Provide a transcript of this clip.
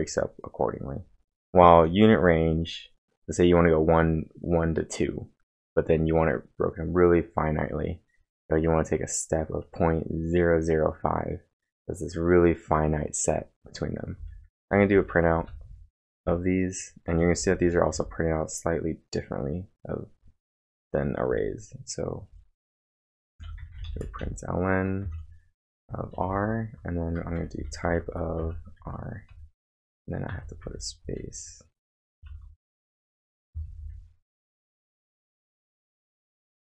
breaks up accordingly. While unit range, let's say you want to go 1 to 2, but then you want it broken really finitely. So you want to take a step of 0.005. There's this really finite set between them. I'm going to do a printout of these, and you're going to see that these are also printed out slightly differently than arrays. So print ln of r, and then I'm going to do type of r, and then I have to put a space.